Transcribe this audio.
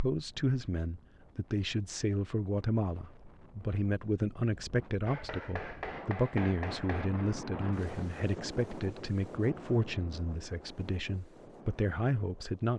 proposed to his men that they should sail for Guatemala, but he met with an unexpected obstacle. The buccaneers who had enlisted under him had expected to make great fortunes in this expedition, but their high hopes had not